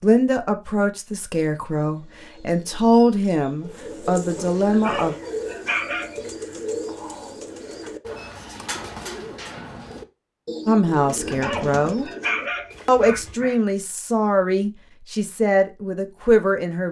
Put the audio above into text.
Glinda approached the Scarecrow and told him of the dilemma of somehow, Scarecrow. "Oh, extremely sorry," she said with a quiver in her